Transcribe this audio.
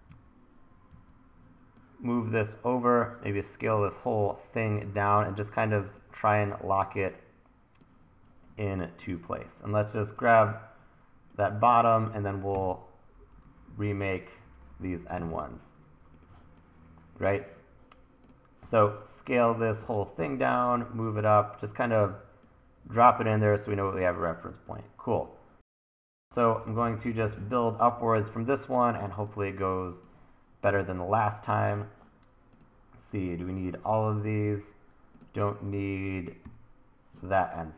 move this over, maybe scale this whole thing down, and just kind of try and lock it into place. And let's just grab that bottom, and then we'll remake these N1s, right? So scale this whole thing down, move it up, just kind of drop it in there so we know we have a reference point. Cool. So I'm going to just build upwards from this one, and hopefully it goes better than the last time. Let's see, do we need all of these? Don't need that end